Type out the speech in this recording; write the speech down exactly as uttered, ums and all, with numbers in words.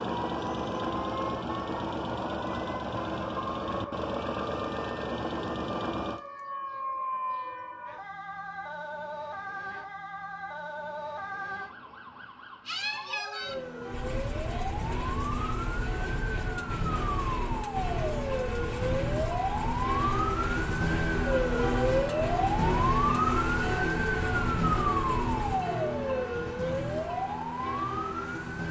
(no speech)